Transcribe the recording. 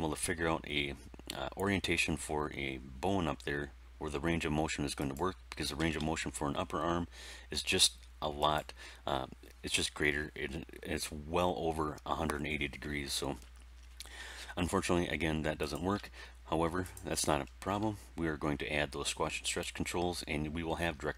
able to figure out a orientation for a bone up there where the range of motion is going to work, because the range of motion for an upper arm is just a lot, it's just greater. It's well over 180 degrees. So unfortunately, again, that doesn't work. However, that's not a problem. We are going to add those squash and stretch controls, and we will have direct